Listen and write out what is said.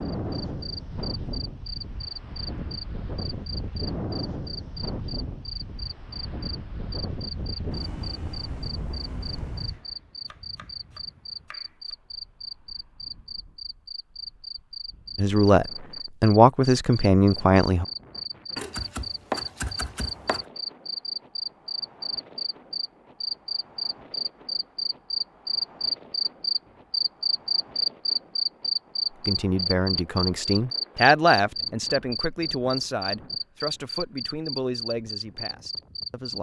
his roulette, and walk with his companion quietly home. Continued Baron de Koningsteen. Tad laughed, and stepping quickly to one side, thrust a foot between the bully's legs as he passed. Of his life.